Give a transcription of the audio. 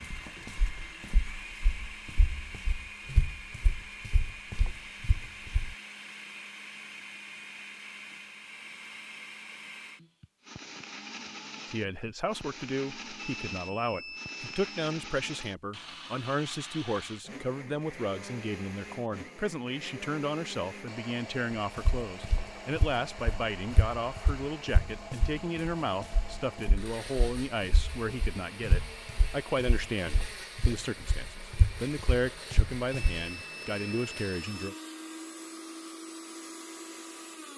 He had his housework to do. He could not allow it. He took down his precious hamper, unharnessed his 2 horses, covered them with rugs, and gave them their corn. Presently, she turned on herself and began tearing off her clothes, and at last, by biting, got off her little jacket, and taking it in her mouth, stuffed it into a hole in the ice where he could not get it. I quite understand, in the circumstances. Then the cleric shook him by the hand, got into his carriage, and drove.